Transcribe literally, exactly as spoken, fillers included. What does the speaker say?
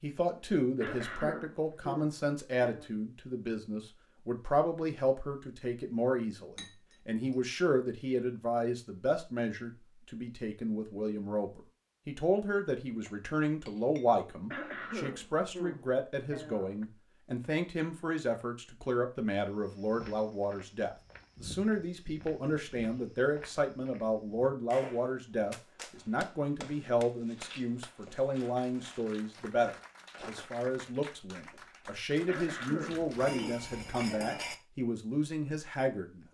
He thought, too, that his practical, common-sense attitude to the business would probably help her to take it more easily, and he was sure that he had advised the best measure to be taken with William Roper. He told her that he was returning to Low Wycombe. She expressed regret at his going, and thanked him for his efforts to clear up the matter of Lord Loudwater's death. The sooner these people understand that their excitement about Lord Loudwater's death is not going to be held an excuse for telling lying stories, the better. As far as looks went, a shade of his usual ruddiness had come back. He was losing his haggardness.